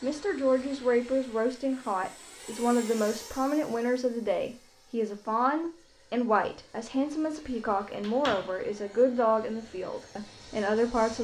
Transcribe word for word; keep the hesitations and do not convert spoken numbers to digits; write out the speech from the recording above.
Mister George's Raper's Roasting Hot is one of the most prominent winners of the day. He is a fawn and white, as handsome as a peacock, and moreover is a good dog in the field and other parts of